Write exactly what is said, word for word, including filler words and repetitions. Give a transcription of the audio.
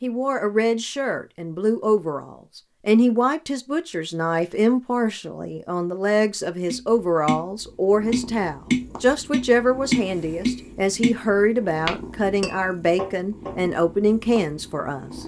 He wore a red shirt and blue overalls, and he wiped his butcher's knife impartially on the legs of his overalls or his towel, just whichever was handiest, as he hurried about cutting our bacon and opening cans for us.